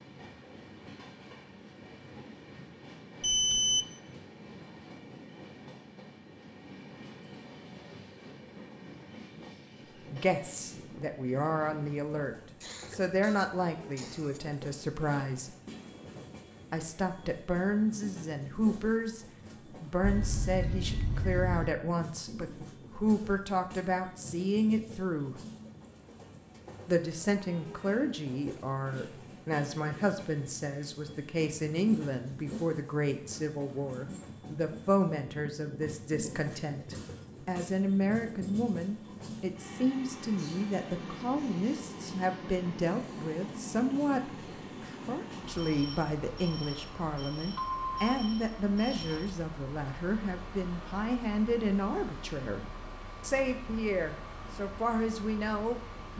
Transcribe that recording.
Guess that we are on the alert, so they're not likely to attempt a surprise. I stopped at Burns's and Hooper's. Burns said he should clear out at once, but Hooper talked about seeing it through. The dissenting clergy are, as my husband says was the case in England before the Great Civil War, the fomenters of this discontent. As an American woman, it seems to me that the colonists have been dealt with somewhat harshly by the English Parliament, and that the measures of the latter have been high-handed and arbitrary. Safe here, so far as we know,